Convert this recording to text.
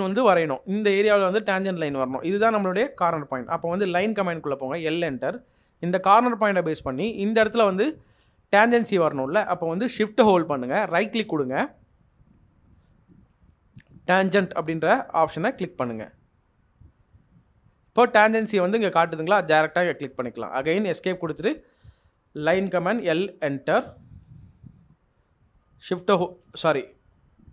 வந்து வரையணும். இந்த ஏரியாவில் வந்து டேஞ்சன்ட் லைன் வரணும். இதுதான் நம்மளுடைய கார்னர் பாயிண்ட். அப்போ வந்து லைன் கமாண்ட்குள்ளே போங்க, எல் என்டர். இந்த கார்னர் பாயிண்ட்டை பேஸ் பண்ணி இந்த இடத்துல வந்து டேஞ்சன்சி வரணும்ல, அப்போ வந்து ஷிஃப்ட் ஹோல்ட் பண்ணுங்கள், ரைட் கிளிக் கொடுங்க, டேஞ்சன்ட் அப்படின்ற ஆப்ஷனை கிளிக் பண்ணுங்கள். இப்போ டேஞ்சன்சியை வந்து இங்கே காட்டுதுங்களா, டேரெக்டாக இங்கே கிளிக் பண்ணிக்கலாம். அகைன் எஸ்கேப் கொடுத்துட்டு லைன் கமாண்ட் எல் என்டர்,